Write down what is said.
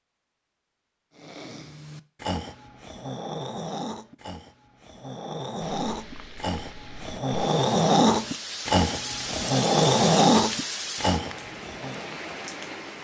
(no speech)